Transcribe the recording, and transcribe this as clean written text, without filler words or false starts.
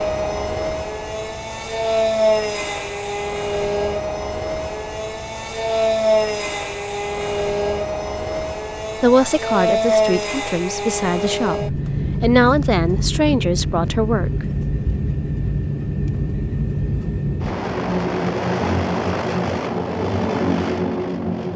There was a cart at the street entrance beside the shop, and now and then strangers brought her work.